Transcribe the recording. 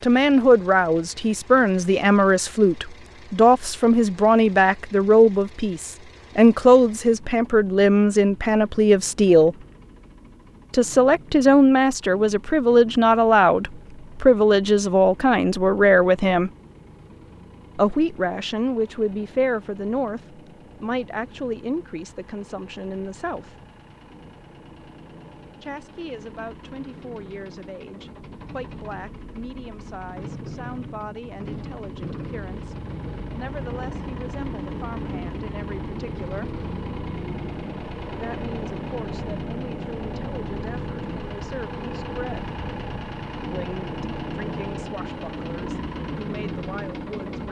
To manhood roused, he spurns the amorous flute, doffs from his brawny back the robe of peace, and clothes his pampered limbs in panoply of steel. To select his own master was a privilege not allowed. Privileges of all kinds were rare with him. A wheat ration, which would be fair for the North, might actually increase the consumption in the South. Chasky is about 24 years of age, quite black, medium size, sound body, and intelligent appearance. Nevertheless, he resembled a farmhand in every particular. That means, of course, that only through intelligent effort can they serve yeast bread. Deep-drinking swashbucklers who made the wild woods